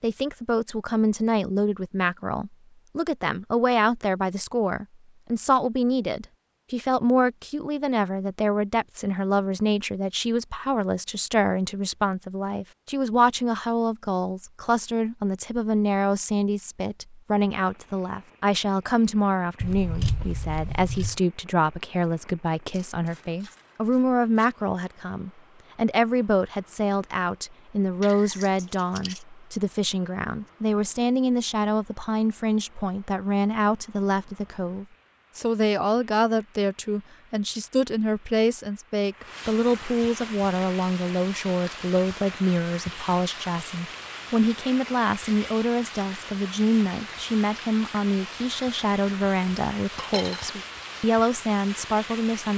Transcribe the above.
They think the boats will come in tonight loaded with mackerel. Look at them, away out there by the score. And salt will be needed." She felt more acutely than ever that there were depths in her lover's nature that she was powerless to stir into responsive life. She was watching a huddle of gulls, clustered on the tip of a narrow sandy spit, running out to the left. "I shall come tomorrow afternoon," he said, as he stooped to drop a careless goodbye kiss on her face. A rumor of mackerel had come, and every boat had sailed out in the rose-red dawn to the fishing ground. They were standing in the shadow of the pine-fringed point that ran out to the left of the cove. So they all gathered there too, and she stood in her place and spake. The little pools of water along the low shores glowed like mirrors of polished jacinth. When he came at last in the odorous dusk of the June night, she met him on the acacia-shadowed veranda with cold, sweet. Yellow sand sparkled in the sun